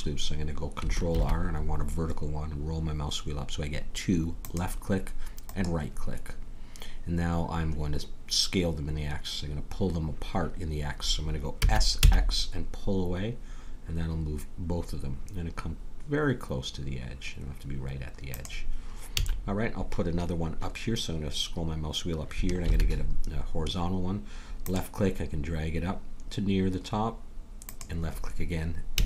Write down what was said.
So I'm going to go Control R, and I want a vertical one, and roll my mouse wheel up so I get 2, left click and right click. And now I'm going to scale them in the axis. I'm going to pull them apart in the X. So I'm going to go SX and pull away, and that'll move both of them. I'm going to come very close to the edge. You don't have to be right at the edge. All right, I'll put another one up here. So I'm going to scroll my mouse wheel up here, and I'm going to get a horizontal one. Left click, I can drag it up to near the top, and left click again.